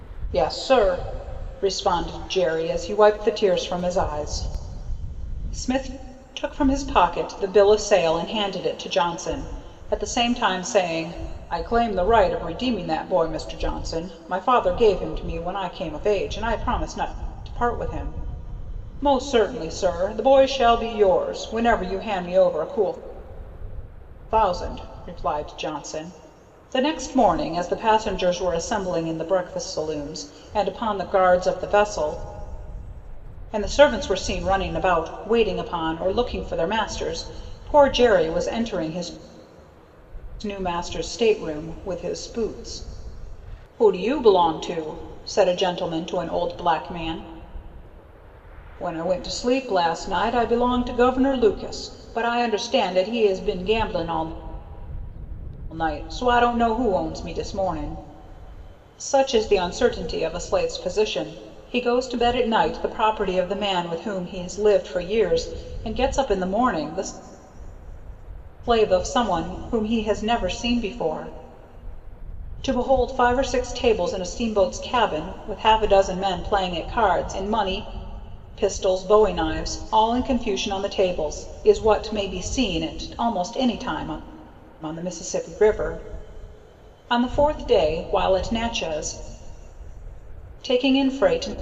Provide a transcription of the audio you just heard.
"Yes, sir," responded Jerry, as he wiped the tears from his eyes. Smith took from his pocket the bill of sale and handed it to Johnson, at the same time saying, "I claim the right of redeeming that boy, Mr. Johnson. My father gave him to me when I came of age, and I promise not to part with him." "Most certainly, sir. The boy shall be yours, whenever you hand me over a cool $1,000," replied Johnson. The next morning, as the passengers were assembling in the breakfast saloons and upon the guards of the vessel, and the servants were seen running about waiting upon or looking for their masters, poor Jerry was entering his new master's stateroom with his boots. "Who do you belong to?" said a gentleman to an old black man. "When I went to sleep last night I belonged to Governor Lucas, but I understand that he has been gambling all night, so I don't know who owns me this morning." Such is the uncertainty of a slave's position. He goes to bed at night the property of the man with whom he has lived for years, and gets up in the morning the slave of someone whom he has never seen before. To behold 5 or 6 tables in a steamboat's cabin, with half a dozen men playing at cards, and money, pistols, bowie knives, all in confusion on the tables, is what may be seen at almost any time on the Mississippi River. On the 4th day, while at Natchez, taking in freight